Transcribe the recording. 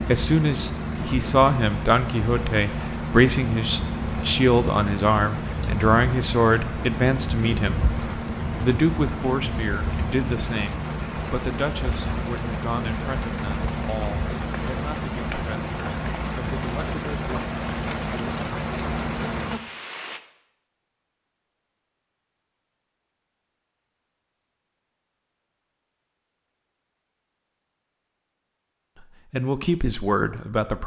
As soon as he saw him, Don Quixote, bracing his shield on his arm and drawing his sword, advanced to meet him. The duke with boar spear did the same, but the duchess would have gone in front of them all had not the duke prevented her. But the delectable and will keep his word about the